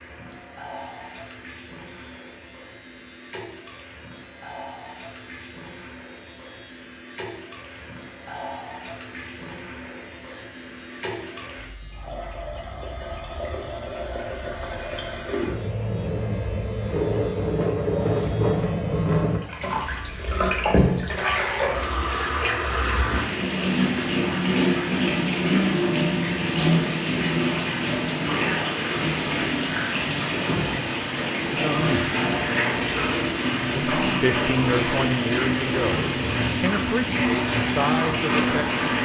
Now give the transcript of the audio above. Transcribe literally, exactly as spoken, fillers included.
fifteen or twenty years ago can appreciate the size of the Texas